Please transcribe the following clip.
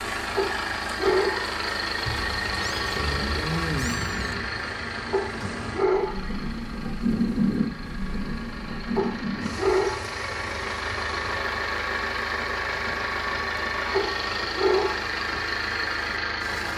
(no speech)